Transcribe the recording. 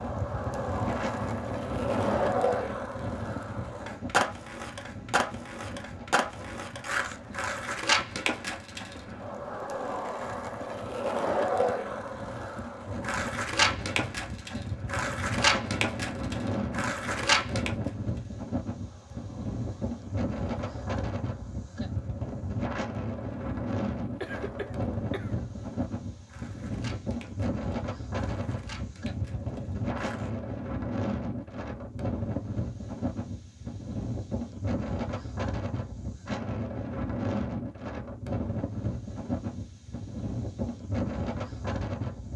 (no speech)